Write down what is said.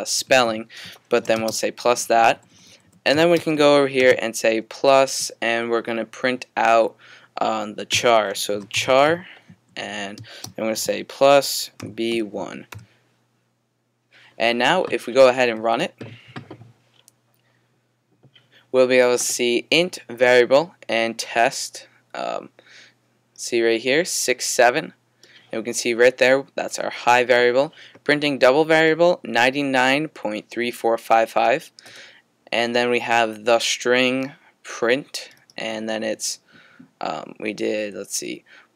spelling, but then we'll say plus that, and then we can go over here and say plus, and we're going to print out the char. So char, and I'm going to say plus B1. And now if we go ahead and run it, we'll be able to see int variable and test. See right here, 6, 7. And we can see right there, that's our high variable. Printing double variable, 99.3455. And then we have the string print, and then it's, we did, let's see,